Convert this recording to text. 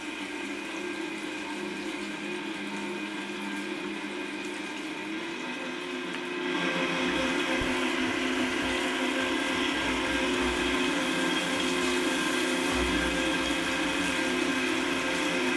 (no speech)